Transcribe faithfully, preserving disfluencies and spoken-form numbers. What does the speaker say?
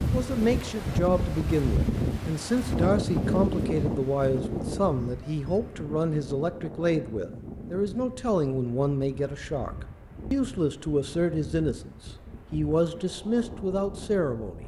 It was a makeshift job to begin with, and since Darcy complicated the wires with some that he hoped to run his electric lathe with, there is no telling when one may get a shock. Useless to assert his innocence. He was dismissed without ceremony.